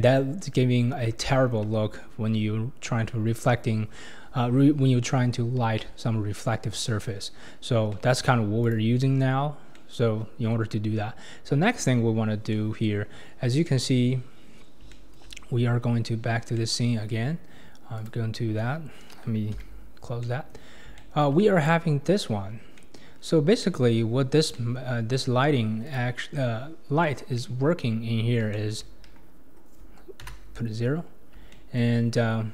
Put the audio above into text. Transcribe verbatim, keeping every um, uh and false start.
That's giving a terrible look when you're trying to reflecting, uh, re when you're trying to light some reflective surface. So that's kind of what we're using now. So in order to do that, so next thing we want to do here, as you can see, we are going to back to this scene again. I'm going to that. Let me close that. Uh, we are having this one. So basically, what this uh, this lighting act uh, light is working in here is put a zero, and um,